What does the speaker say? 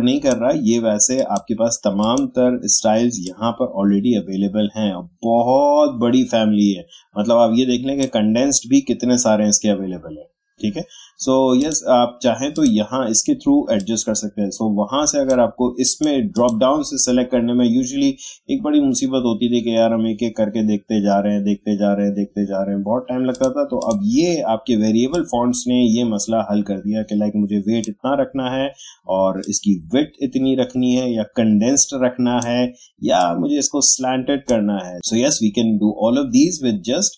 नहीं कर रहा, ये वैसे आपके पास तमाम तर स्टाइल्स यहाँ पर ऑलरेडी अवेलेबल हैं। बहुत बड़ी फैमिली है, मतलब आप ये देख लें कि कंडेंस्ड भी कितने सारे इसके अवेलेबल है। ठीक है, सो यस आप चाहें तो यहाँ इसके थ्रू एडजस्ट कर सकते हैं। सो वहां से अगर आपको इसमें ड्रॉप डाउन से सिलेक्ट करने में यूजुअली एक बड़ी मुसीबत होती थी कि यार हम एक एक करके देखते जा रहे हैं, बहुत टाइम लगता था। तो अब ये आपके वेरिएबल फॉन्ट्स ने ये मसला हल कर दिया कि लाइक मुझे वेट इतना रखना है और इसकी विड्थ इतनी रखनी है, या कंडेंस्ड रखना है, या मुझे इसको स्लैंटेड करना है। So yes we can do all of these with just